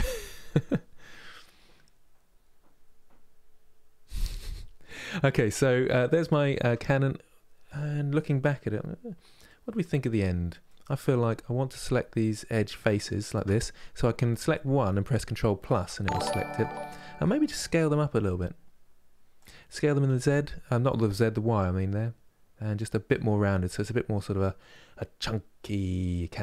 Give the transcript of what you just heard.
Okay, so there's my Canon, and looking back at it, what do we think of the end? I feel like I want to select these edge faces like this, so I can select one and press Ctrl+ and it will select it, and maybe just scale them up a little bit. Scale them in the Z, not the Z, the Y I mean there, and just a bit more rounded, so it's a bit more sort of a chunky